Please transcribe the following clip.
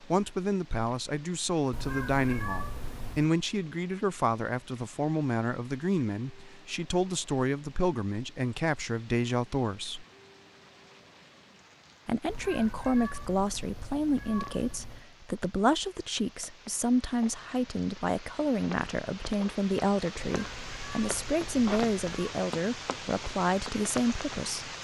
Once within the palace, I drew Sola to the dining hall, and when she had greeted her father after the formal manner of the Green Men, she told the story of the pilgrimage and capture of Dejah Thoris. An entry in Cormac's glossary plainly indicates that the blush of the cheeks was sometimes heightened by a coloring matter obtained from the elder tree, and the sprigs and berries of the elder were applied to the same purpose.